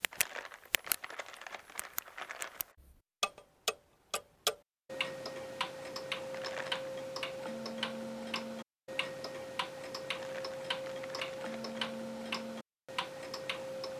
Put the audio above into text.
(no speech)